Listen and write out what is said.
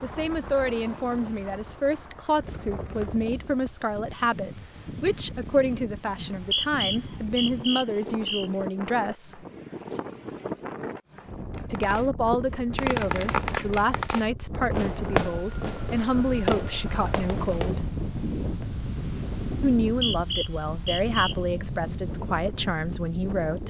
The same authority informs me that his first cloth suit was made from a scarlet habit, which, according to the fashion of the times, had been his mother's usual morning dress. To gallop all the country over, the last knight's partner to behold, and humbly hope she caught no cold. Who knew and loved it well, very happily expressed its quiet charms when he wrote,